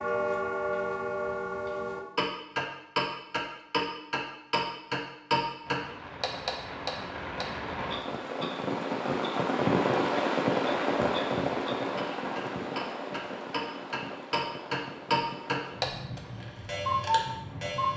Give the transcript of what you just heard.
(no speech)